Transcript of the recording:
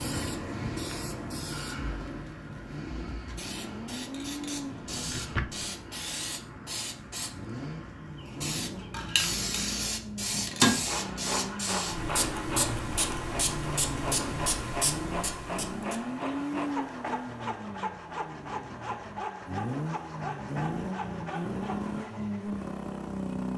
(no speech)